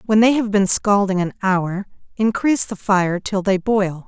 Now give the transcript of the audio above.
When they have been scalding an hour, increase the fire till they boil.